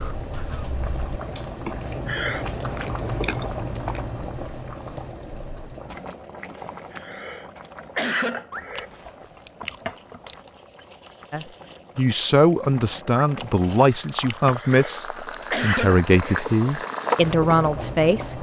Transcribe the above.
You so understand the license you have, miss? Interrogated he. Into Ronald's face.